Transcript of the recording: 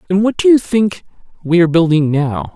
And what do you think we are building now?